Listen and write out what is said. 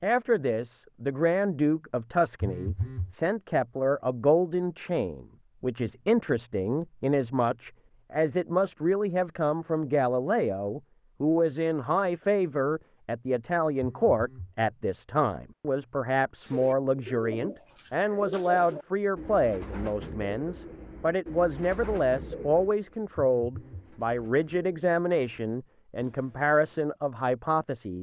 After this, the Grand Duke of Tuscany sent Kepler a golden chain, which is interesting inasmuch as it must really have come from Galileo, who was in high favor at the Italian court at this time, was perhaps more luxuriant, and was allowed freer play than most men's, but it was nevertheless always controlled by rigid examination and comparison of hypotheses